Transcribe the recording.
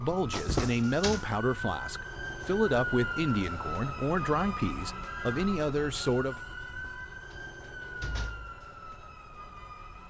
bulges in a metal powder flask. Fill it up with Indian corn or dry peas of any other sort of